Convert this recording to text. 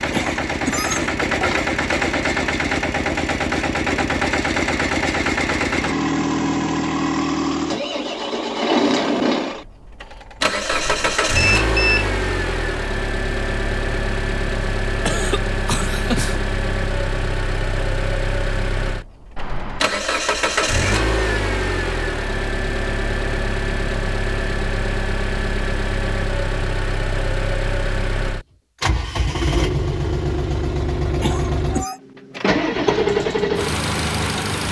(no speech)